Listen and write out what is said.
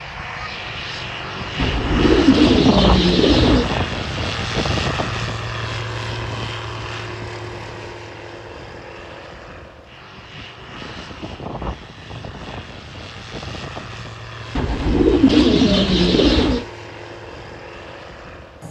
(no speech)